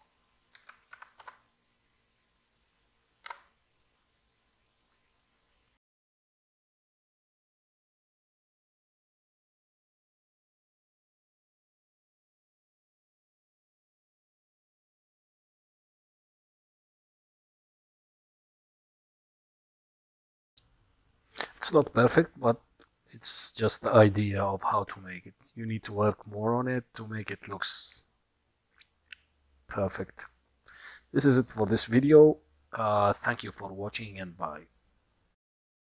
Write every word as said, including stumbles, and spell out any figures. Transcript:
It's not perfect, but it's just the idea of how to make it. You need to work more on it to make it looks perfect. This is it for this video. Uh, thank you for watching, and bye.